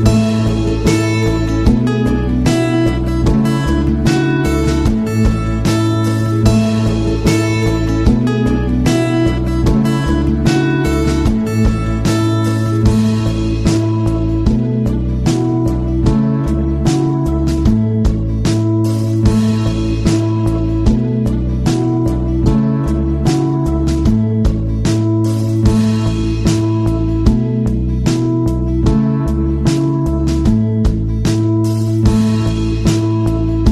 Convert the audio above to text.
(no speech)